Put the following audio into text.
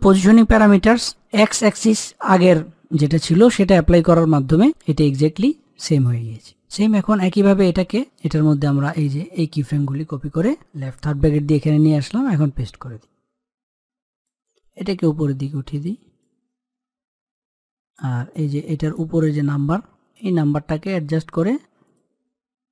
Positioning parameters x Axis আগের যেটা ছিল সেটা অ্যাপ্লাই করার মাধ্যমে এটা এক্স্যাক্টলি সেম হয়ে গিয়েছে। সেম এখন একইভাবে এটার মধ্যে আমরা এই যে এই কি ফ্রেমগুলি কপি করে লেফট থার্ড ব্র্যাকেট দিয়ে এখানে নিয়ে আসলাম, এখন পেস্ট করে দিই। এটাকে উপরের দিকে উঠিয়ে দিই, আর এই যে এটার উপরে যে নাম্বার, এই নাম্বারটাকে অ্যাডজাস্ট করে